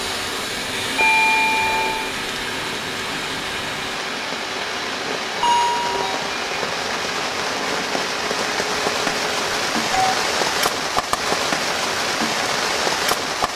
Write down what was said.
(no speech)